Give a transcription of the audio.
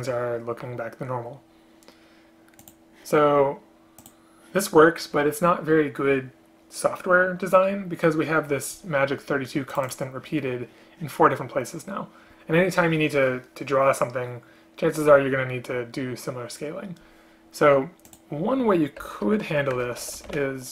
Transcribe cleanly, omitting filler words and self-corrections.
are looking back to normal. So this works, but it's not very good software design because we have this magic 32 constant repeated in 4 different places now. And anytime you need to draw something, chances are you're going to need to do similar scaling. So one way you could handle this is